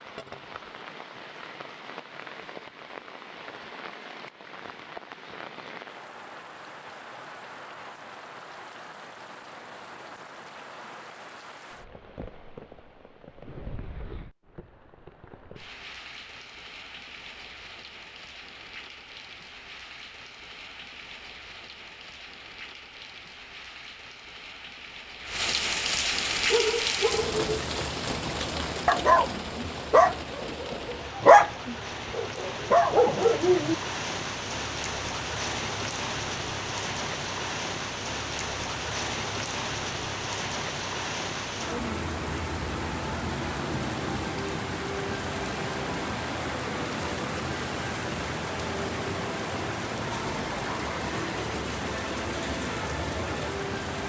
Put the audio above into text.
(no speech)